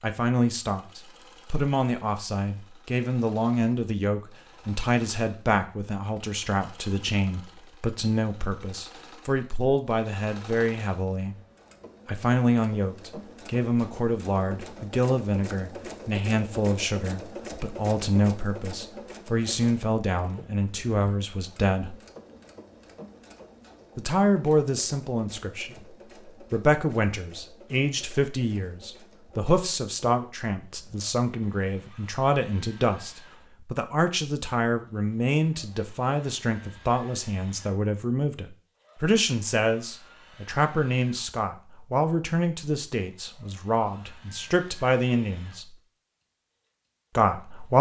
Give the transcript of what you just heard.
I finally stopped, put him on the offside, gave him the long end of the yoke, and tied his head back with that halter strap to the chain, but to no purpose, for he pulled by the head very heavily. I finally unyoked, gave him a quart of lard, a gill of vinegar, and a handful of sugar, but all to no purpose, for he soon fell down, and in 2 hours was dead. The tire bore this simple inscription: Rebecca Winters, aged 50 years. The hoofs of stock tramped the sunken grave and trod it into dust, but the arch of the tire remained to defy the strength of thoughtless hands that would have removed it. Tradition says a trapper named Scott, while returning to the States, was robbed and stripped by the Indians. Scott,